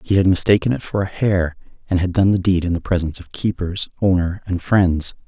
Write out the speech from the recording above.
He had mistaken it for a hare and had done the deed in the presence of keepers, owner, and friends.